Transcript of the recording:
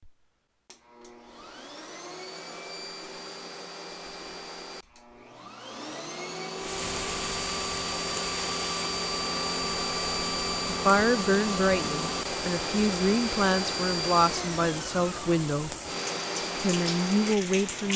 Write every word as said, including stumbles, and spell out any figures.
The fire burned brightly, and a few green plants were in blossom by the south window. Timon, you will wait for me